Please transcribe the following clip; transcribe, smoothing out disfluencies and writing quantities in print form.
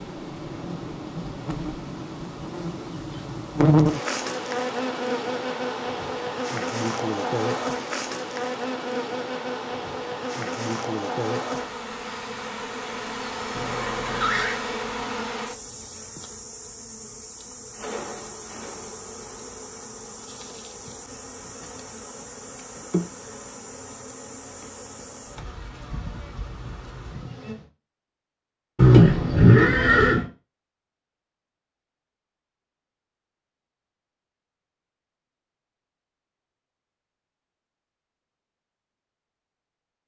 (no speech)